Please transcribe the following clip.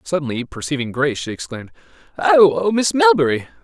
Suddenly, perceiving Grace, she exclaimed, "Oh, Miss Melbury!